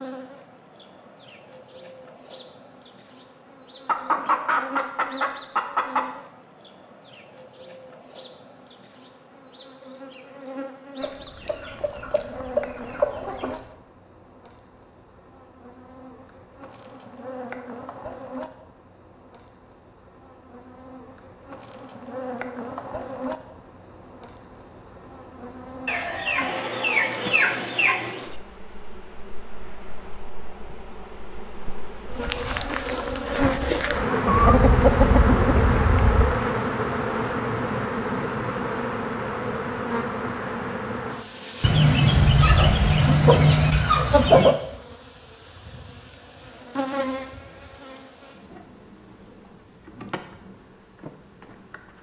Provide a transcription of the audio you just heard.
(no speech)